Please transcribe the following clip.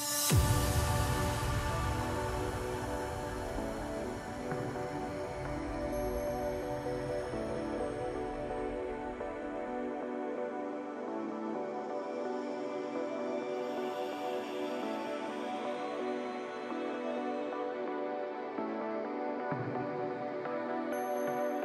(no speech)